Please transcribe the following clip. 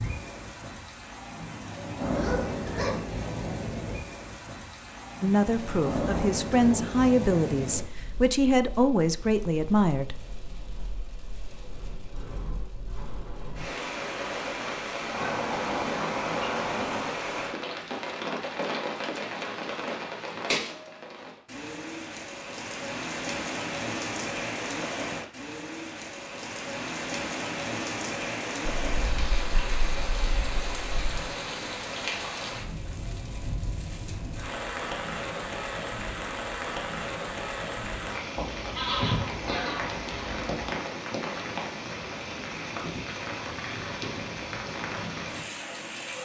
Another proof of his friend's high abilities, which he had always greatly admired.